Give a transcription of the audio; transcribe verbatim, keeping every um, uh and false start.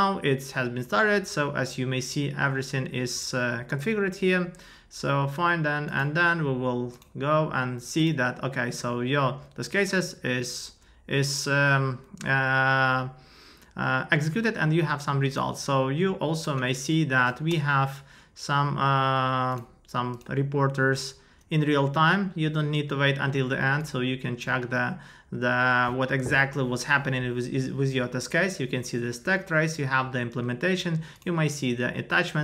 Now it has been started. So as you may see, everything is uh, configured here. So fine then, and then we will go and see that, okay, so your those cases is is um, uh, uh, executed and you have some results. So you also may see that we have some uh, some reporters in real time. You don't need to wait until the end, so you can check the the what exactly was happening with, with your test case. You can see the stack trace, you have the implementation, you might see the attachment.